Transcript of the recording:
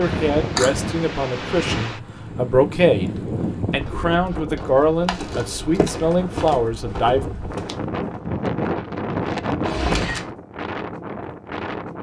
her head resting upon a cushion of brocade, and crowned with a garland of sweet-smelling flowers of divers